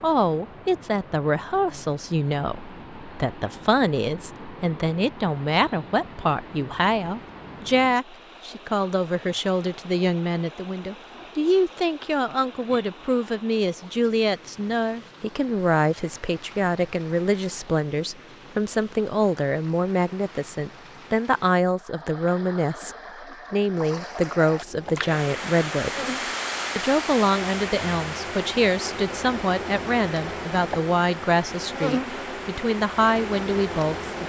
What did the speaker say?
"Oh, it's at the rehearsals, you know, that the fun is, and then it don't matter what part you have." "Jack," she called over her shoulder to the young man at the window, "do you think your uncle would approve of me as Juliet's nurse?" He could derive his patriotic and religious splendours from something older and more magnificent than the aisles of the Romanesque, namely, the groves of the giant redwood. They drove along under the elms, which here stood somewhat at random about the wide grassless street, between the high windowy bulks of